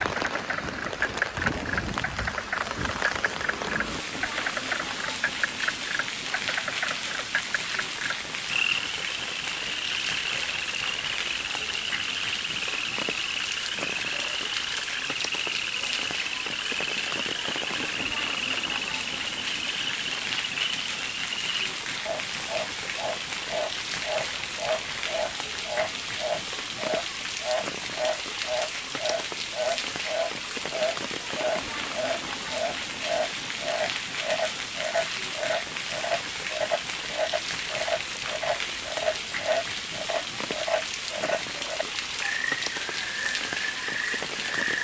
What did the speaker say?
(no speech)